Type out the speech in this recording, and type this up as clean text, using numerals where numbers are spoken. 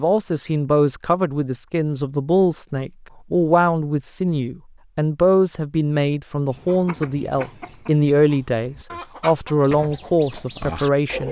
I've also seen bows covered with the skins of the bull snake or wound with sinew, and bows have been made from the horns of the elk in the early days after a long course of preparation.